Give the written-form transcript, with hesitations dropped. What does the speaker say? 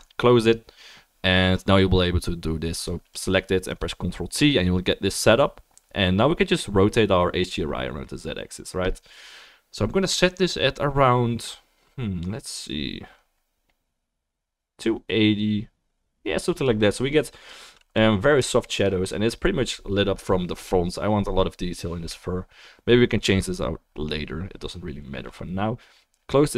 close it, and now you'll be able to do this. So select it and press Ctrl-T, and you will get this setup. And now we can just rotate our HDRI around the Z-axis, right? So I'm going to set this at around, let's see, 280, yeah, something like that. So we get very soft shadows, and it's pretty much lit up from the front. I want a lot of detail in this fur. Maybe we can change this out later. It doesn't really matter for now. Close this